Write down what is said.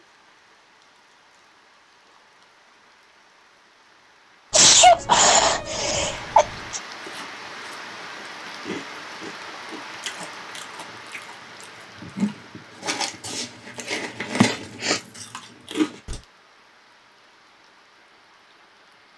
(no speech)